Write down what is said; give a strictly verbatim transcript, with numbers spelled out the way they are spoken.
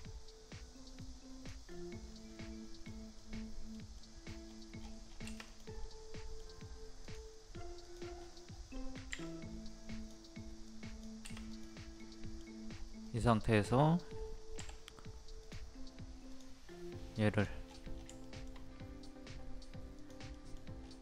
이 상태에서 얘를